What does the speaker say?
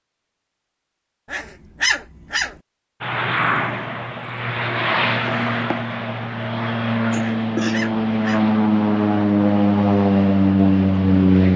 (no speech)